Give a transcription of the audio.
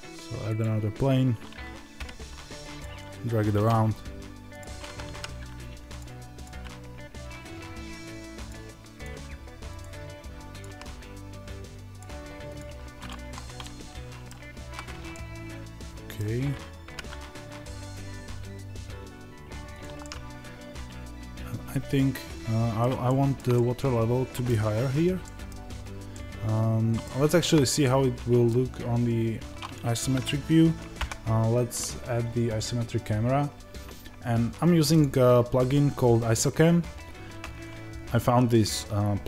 So add another plane, drag it around. Okay. I think I want the water level to be higher here. Let's actually see how it will look on the isometric view. Let's add the isometric camera, and I'm using a plugin called IsoCam. I found this